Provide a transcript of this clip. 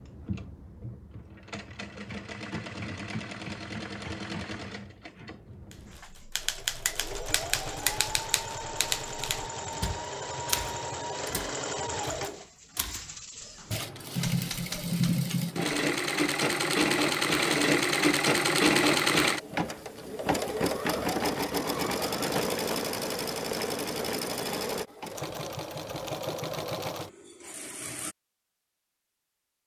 (no speech)